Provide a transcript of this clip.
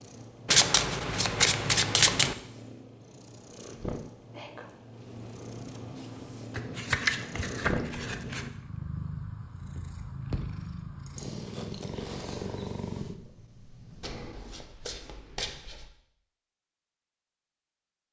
Ecco.